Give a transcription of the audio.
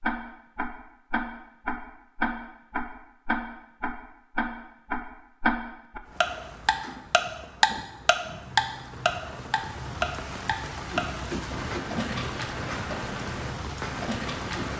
(no speech)